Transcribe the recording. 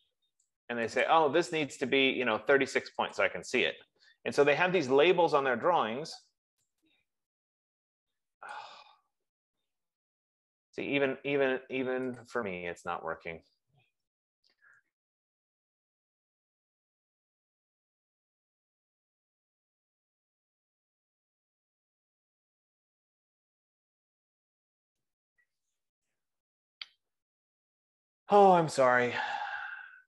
and they say, oh, this needs to be, you know, 36 points so I can see it. And so they have these labels on their drawings. See, even for me, it's not working. Oh, I'm sorry.